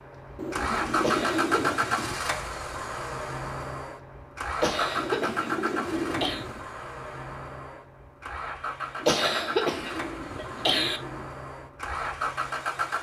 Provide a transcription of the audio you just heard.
(no speech)